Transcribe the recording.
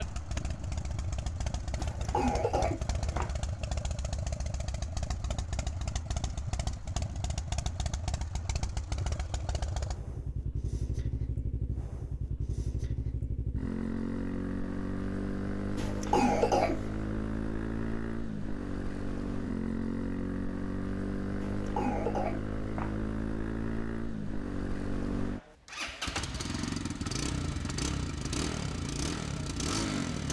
(no speech)